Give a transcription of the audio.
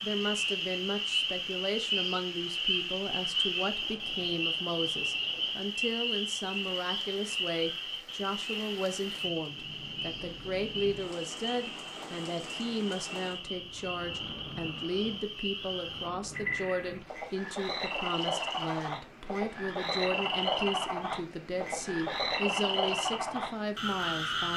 There must have been much speculation among these people as to what became of Moses, until in some miraculous way Joshua was informed that the great leader was dead and that he must now take charge and lead the people across the Jordan into the promised land. The point where the Jordan empties into the Dead Sea is only 65 miles